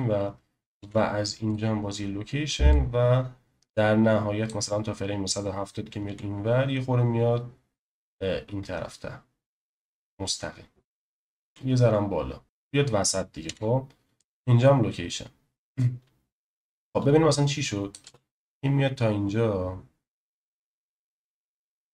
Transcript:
و از اینجا باز یه لوکیشن و در نهایت مثلا تا فریم 170 که میاد اینور یه خورده میاد این طرفتر مستقیم یه ذرم بالا بیاد وسط دیگه. خب اینجا هم لوکیشن. خب ببینیم مثلا چی شد. این میاد تا اینجا